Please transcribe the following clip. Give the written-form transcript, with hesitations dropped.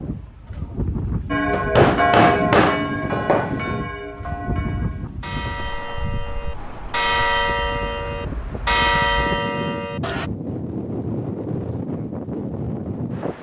(no speech)